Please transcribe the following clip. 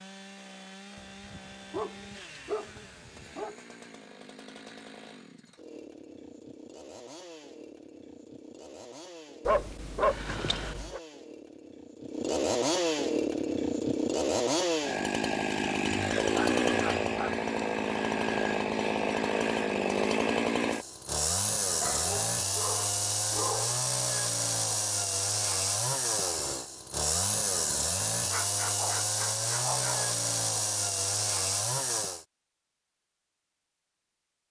(no speech)